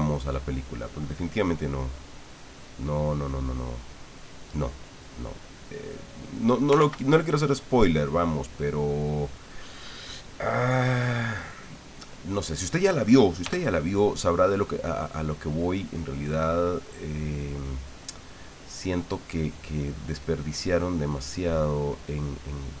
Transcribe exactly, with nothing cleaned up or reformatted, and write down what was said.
vamos a la película, porque definitivamente no. No, no, no, no, no. No, no. Eh, no, no, lo, no le quiero hacer spoiler, vamos, pero... Ah, no sé, si usted ya la vio, si usted ya la vio, sabrá de lo que a, a lo que voy. En realidad, eh, siento que, que desperdiciaron demasiado en, en,